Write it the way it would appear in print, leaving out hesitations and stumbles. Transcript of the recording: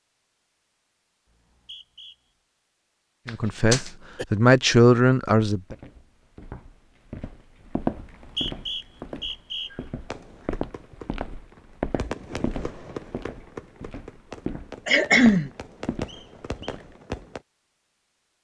I confess that my children are the best.